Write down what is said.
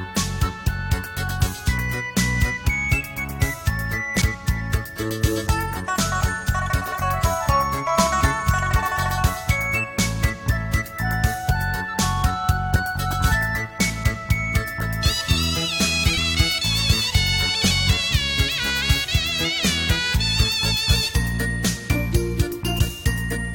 (no speech)